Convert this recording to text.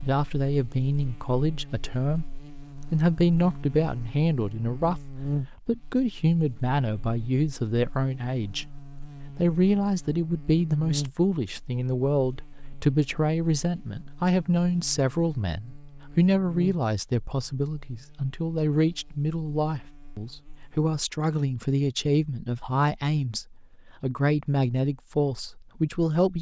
after they have been in college a term, and have been knocked about and handled in a rough but good-humoured manner by youths of their own age, they realize that it would be the most foolish thing in the world to betray resentment. I have known several men who never realized their possibilities until they reached middle life, who are struggling for the achievement of high aims, a great magnetic force which will help